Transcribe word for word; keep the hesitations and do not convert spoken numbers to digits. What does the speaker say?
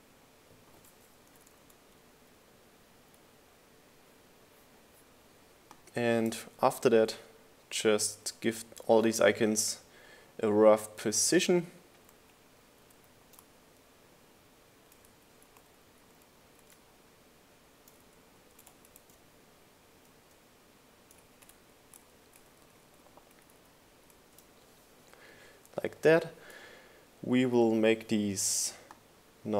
And after that, just give all these icons a rough position. Like that. We will make these now